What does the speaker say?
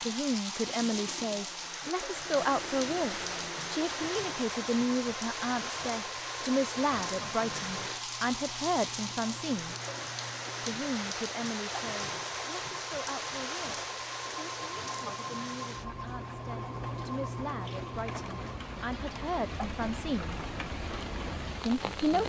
To whom could Emily say, "Let us go out for a walk"? She had communicated the news of her aunt's death to Miss Ladd at Brighton, and had heard from Francine. To whom could Emily say, "Let us go out for a walk"? She had communicated the news of her aunt's death to Miss Ladd at Brighton, and had heard from Francine.